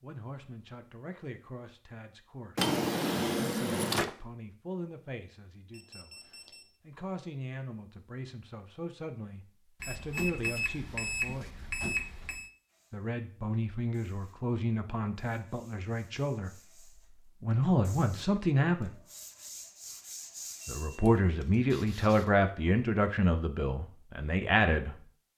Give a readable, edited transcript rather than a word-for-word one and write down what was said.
One horseman shot directly across Tad's course, the pony full in the face as he did so, and causing the animal to brace himself so suddenly as to nearly unseat both boys. The red, bony fingers were closing upon Tad Butler's right shoulder, when all at once something happened. The reporters immediately telegraphed the introduction of the bill, and they added,